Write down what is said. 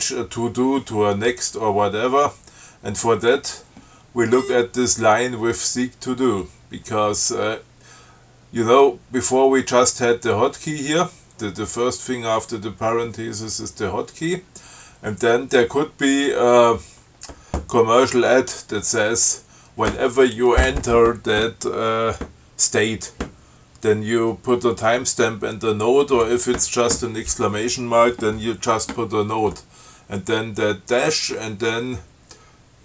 to do to a next or whatever. And for that we look at this line with seek to do, because you know, before we just had the hotkey here. The first thing after the parenthesis is the hotkey, and then there could be a commercial ad that says whenever you enter that state, then you put a timestamp and a note, or if it's just an exclamation mark, then you just put a note, and then the dash, and then